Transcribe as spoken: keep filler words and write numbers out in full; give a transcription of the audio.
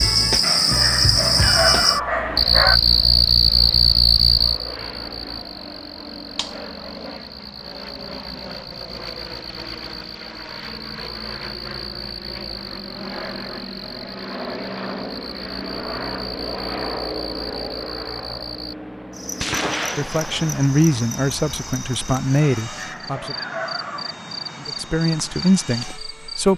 Reflection and reason are subsequent to spontaneity, and experience to instinct. So